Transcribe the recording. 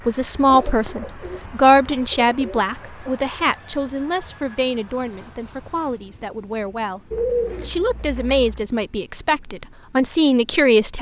was a small person, garbed in shabby black, with a hat chosen less for vain adornment than for qualities that would wear well. She looked as amazed as might be expected on seeing the curious